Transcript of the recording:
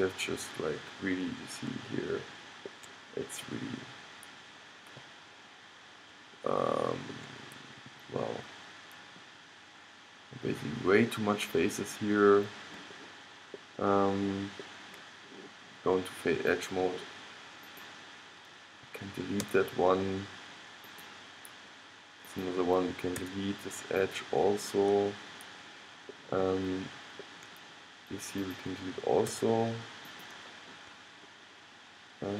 It's just like really, you see here, it's really, well, basically way too much faces here. Going to fade edge mode. I can delete that one. It's another one. We can delete this edge also. This here we can delete also.